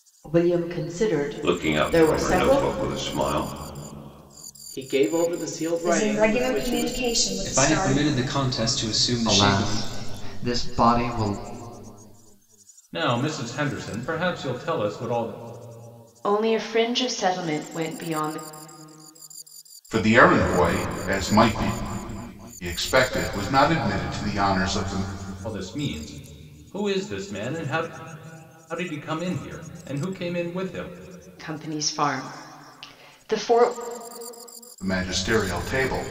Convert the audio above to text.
William considered. Looking up there were a notebook with a smile. He gave over the sealed writing. Regular communication with if I had permitted the contest to assume the shape of this body will... Now, Mrs. Henderson, perhaps you'll tell us what all... Only a fringe of settlement went beyond the... For the errand boy, as might be expected, was not admitted to the honors of the... All this means. Who is this man, and how did he come in here? And who came in with him? Company's farm. The magisterial table.